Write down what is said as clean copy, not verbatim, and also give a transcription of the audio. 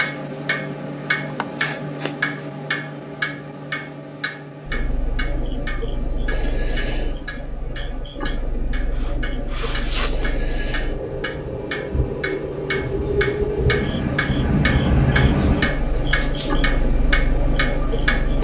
(no speech)